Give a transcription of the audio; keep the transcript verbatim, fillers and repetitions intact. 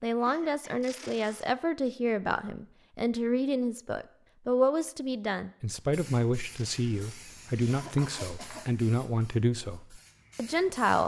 They longed as earnestly as ever to hear about him, and to read in his book. But what was to be done? In spite of my wish to see you, I do not think so, and do not want to do so. A Gentile,